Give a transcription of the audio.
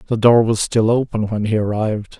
The door was still open when he arrived.